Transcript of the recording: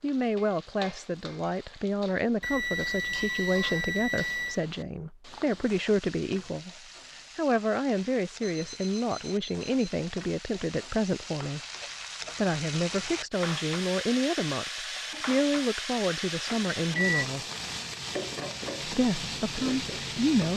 "You may well class the delight, the honor, and the comfort of such a situation together," said Jane. "They are pretty sure to be equal. However, I am very serious in not wishing anything to be attempted at present for me. But I have never fixed on June or any other month. Merely look forward to the summer in general." "Death of Tom, you know.